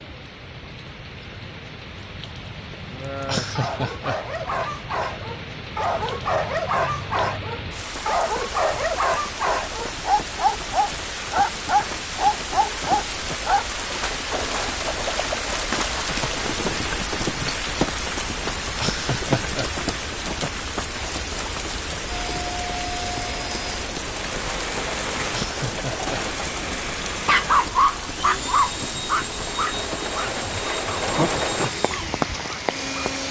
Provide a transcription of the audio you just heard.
(no speech)